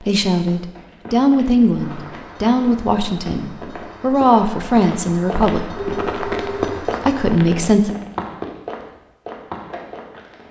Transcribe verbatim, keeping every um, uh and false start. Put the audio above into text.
They shouted, "Down with England! Down with Washington! Hurrah for France and the Republic!" I couldn't make sense of it.